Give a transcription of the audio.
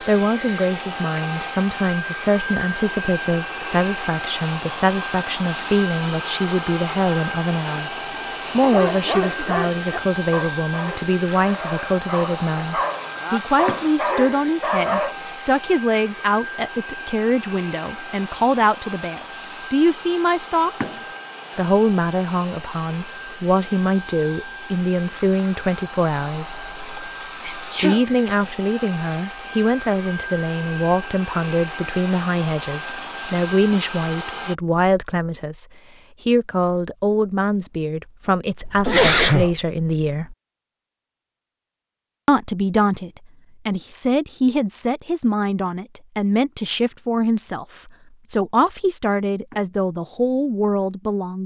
There was in Grace's mind sometimes a certain anticipative satisfaction, the satisfaction of feeling that she would be the heroine of an hour. Moreover, she was proud as a cultivated woman to be the wife of a cultivated man. He quietly stood on his head, stuck his legs out at the carriage window, and called out to the bear, "Do you see my stalks?" The whole matter hung upon what he might do in the ensuing 24 hours. The evening after leaving her, he went out into the lane and walked and pondered between the high hedges, now greenish-white with wild clematis, here called Old Man's Beard from its aspect later in the year. Not to be daunted, and he said he had set his mind on it and meant to shift for himself. So off he started as though the whole world belonged